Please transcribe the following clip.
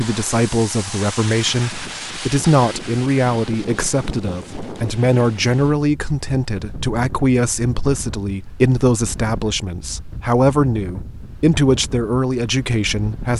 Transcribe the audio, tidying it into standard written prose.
to the disciples of the Reformation, it is not in reality accepted of, and men are generally contented to acquiesce implicitly in those establishments, however new, into which their early education has